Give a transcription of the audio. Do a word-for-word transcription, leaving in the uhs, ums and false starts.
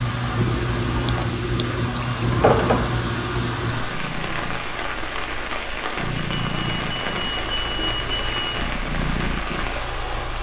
(no speech)